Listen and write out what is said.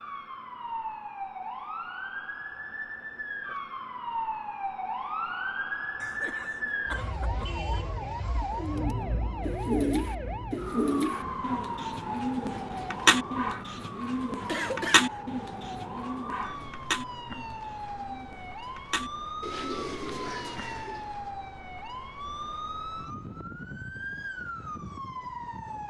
(no speech)